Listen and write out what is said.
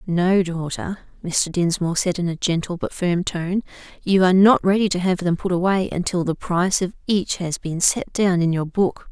"No, daughter," Mr. Dinsmore said in a gentle but firm tone, "you are not ready to have them put away until the price of each has been set down in your book."